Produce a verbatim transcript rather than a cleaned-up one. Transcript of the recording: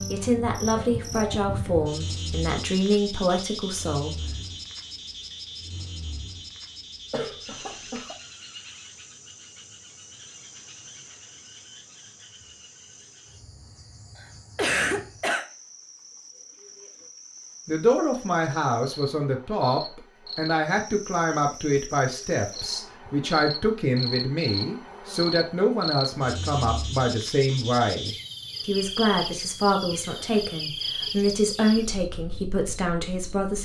Yet in that lovely fragile form, in that dreaming poetical soul, the door of my house was on the top, and I had to climb up to it by steps, which I took in with me, so that no one else might come up by the same way. He was glad that his father was not taken, and that his own taking he puts down to his brother's